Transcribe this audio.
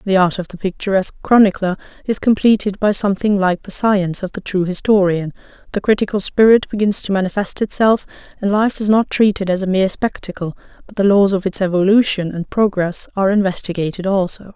The art of the picturesque chronicler is completed by something like the science of the true historian. The critical spirit begins to manifest itself, and life is not treated as a mere spectacle, but the laws of its evolution and progress are investigated also.